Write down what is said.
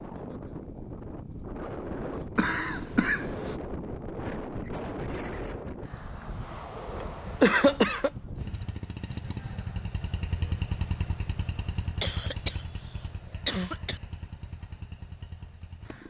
(no speech)